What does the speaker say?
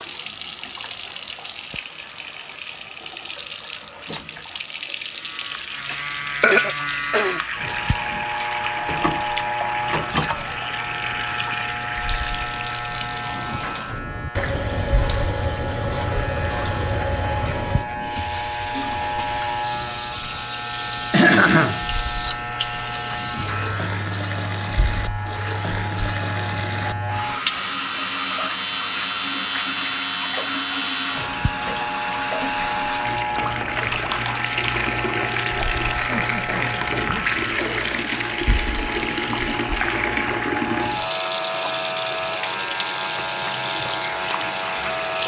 (no speech)